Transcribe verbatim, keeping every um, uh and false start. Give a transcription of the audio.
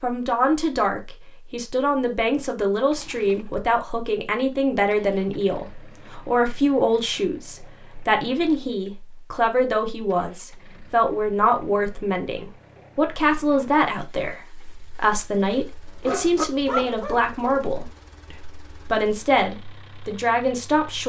From dawn to dark he stood on the banks of the little stream without hooking anything better than an eel, or a few old shoes, that even he, clever though he was, felt were not worth mending. "What castle is that out there?" asked the knight. "It seems to be made of black marble." But instead, the Dragon stopped short